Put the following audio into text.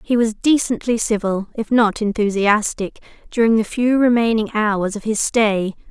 He was decently civil, if not enthusiastic, during the few remaining hours of his stay,